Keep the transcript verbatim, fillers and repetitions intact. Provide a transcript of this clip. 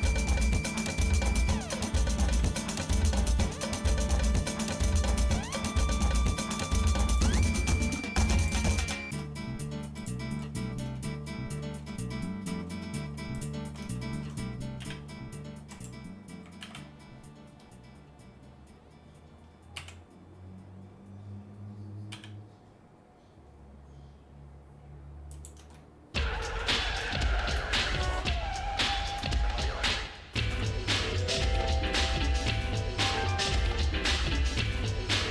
(no speech)